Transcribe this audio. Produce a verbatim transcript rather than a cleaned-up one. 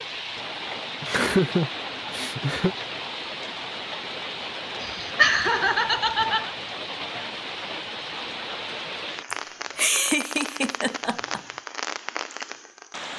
(no speech)